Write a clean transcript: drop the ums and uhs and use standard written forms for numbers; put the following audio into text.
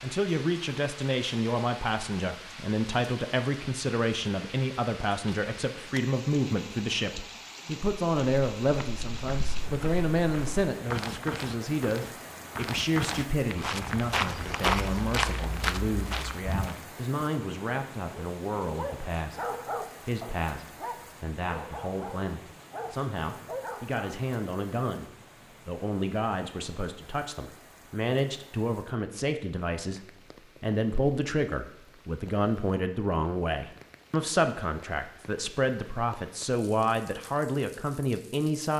Until you reach your destination, you are my passenger, and entitled to every consideration of any other passenger except freedom of movement through the ship. He puts on an air of levity sometimes, but there ain't a man in the Senate knows the scriptures as he does. If for sheer stupidity thinks nothing could have been more merciful than to lose this reality. His mind was wrapped up in a whirl of the past. His past, and that of the whole planet. Somehow, he got his hand on a gun, though only guides were supposed to touch them, managed to overcome its safety devices, and then pulled the trigger with the gun pointed the wrong way. Of subcontracts that spread the profits so wide that hardly a company of any size